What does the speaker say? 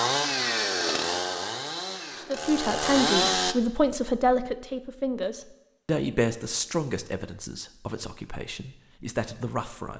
Her sweetheart's handy, with the points of her delicate taper fingers. Today bears the strongest evidences of its occupation is that of the Rough Rider.